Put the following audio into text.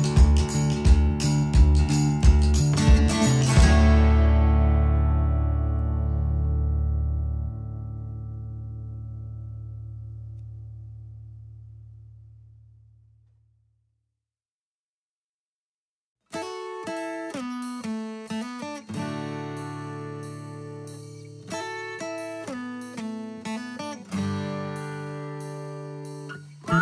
(no speech)